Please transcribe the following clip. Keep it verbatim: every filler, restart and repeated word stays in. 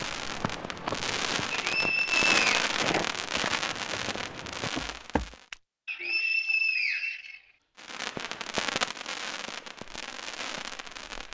(no speech)